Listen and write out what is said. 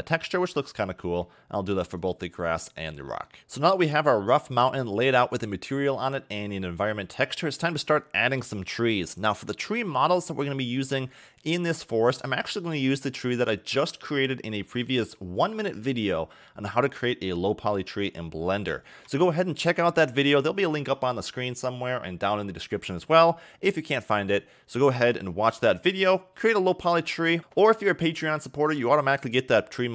texture, which looks kind of cool. I'll do that for both the grass and the rock. So now that we have our rough mountain laid out with the material on it and an environment texture, it's time to start adding some trees. Now for the tree models that we're going to be using in this forest, I'm actually going to use the tree that I just created in a previous 1-minute video on how to create a low poly tree in Blender. So go ahead and check out that video. There'll be a link up on the screen somewhere and down in the description as well if you can't find it. So go ahead and watch that video, create a low poly tree, or if you're a Patreon supporter, you automatically get that tree